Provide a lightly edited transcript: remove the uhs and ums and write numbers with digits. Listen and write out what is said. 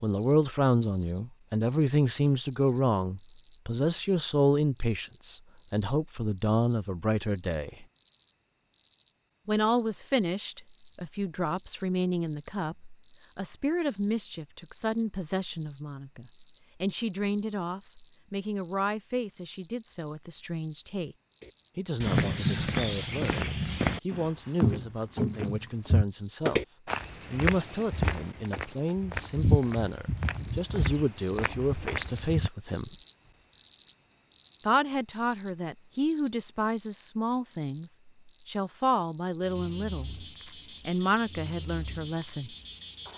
When the world frowns on you, and everything seems to go wrong, possess your soul in patience, and hope for the dawn of a brighter day. When all was finished, a few drops remaining in the cup, a spirit of mischief took sudden possession of Monica, and she drained it off, making a wry face as she did so at the strange take. He does not want to display a blur. He wants news about something which concerns himself, and you must tell it to him in a plain, simple manner, just as you would do if you were face to face with him. God had taught her that he who despises small things shall fall by little and little, and Monica had learnt her lesson.